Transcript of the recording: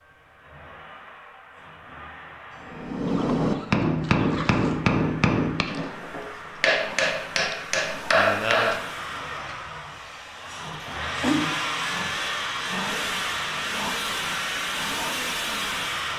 (no speech)